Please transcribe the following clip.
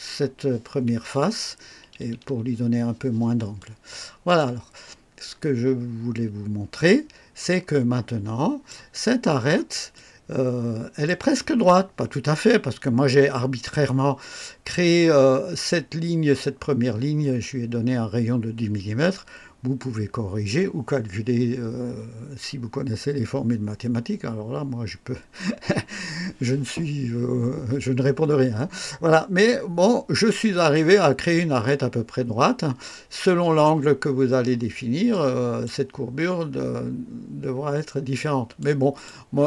cette première face et pour lui donner un peu moins d'angle. Voilà, alors ce que je voulais vous montrer, c'est que maintenant, cette arête, elle est presque droite, pas tout à fait, parce que moi j'ai arbitrairement créé cette première ligne, je lui ai donné un rayon de 10 mm. Vous pouvez corriger ou calculer si vous connaissez les formules mathématiques. Alors là, moi, je ne réponds de rien. Hein. Voilà, mais bon, je suis arrivé à créer une arête à peu près droite. Hein. Selon l'angle que vous allez définir, cette courbure devra être différente. Mais bon, moi,